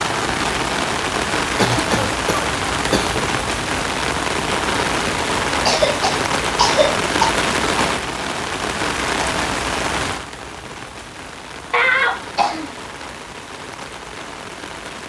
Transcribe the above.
(no speech)